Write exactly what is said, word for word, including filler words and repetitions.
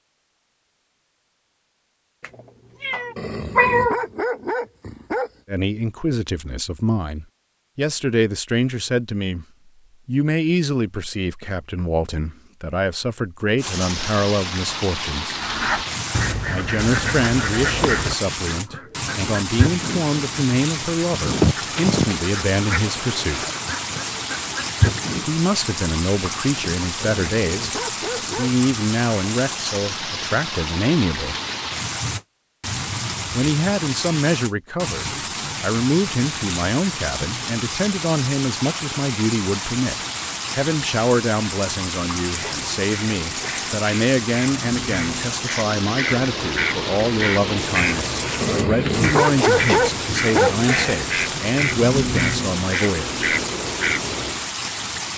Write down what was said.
Any inquisitiveness of mine. Yesterday the stranger said to me, "You may easily perceive, Captain Walton, that I have suffered great and unparalleled misfortunes." My generous friend reassured the suppliant, and on being informed of the name of her lover, instantly abandoned his pursuit. He must have been a noble creature in his better days, being even now in wreck so attractive and amiable. When he had in some measure recovered, I removed him to my own cabin, and attended on him as much as my duty would permit. Heaven shower down blessings on you, and save me, that I may again and again testify my gratitude for all your love and kindness, by writing you lines in haste to say that I am safe, and well advanced on my voyage.